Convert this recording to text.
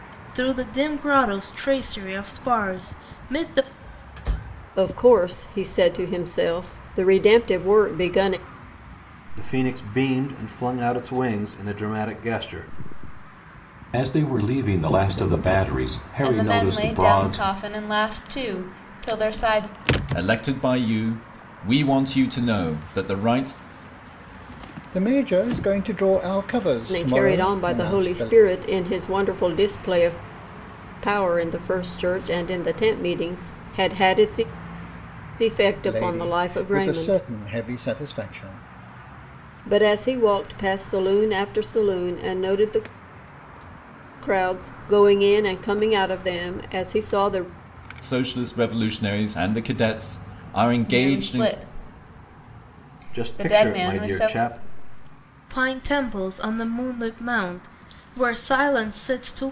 through the dim grotto's tracery of spars, mid the... Of course, he said to himself, the redemptive work begun. The phoenix beamed and flung out its wings in a dramatic gesture. As they were leaving the last of the batteries, Harry noticed the broad... And the men laid down the coffin and laughed too, till their sides... Elected by you, we want you to know that the right... The Major is going to draw our covers tomorrow. And carried on by the Holy Spirit in his wonderful display of power in the first church and in the tent meetings, had had its effect upon the life of Raymond. With a certain heavy satisfaction. But as he walked past saloon after saloon and noted the crowds going in and coming out of them, as he saw the socialist revolutionaries and the cadets are engaged in... Just picture it, my dear chap. Pine temples on the moonlit mount, where silence sits too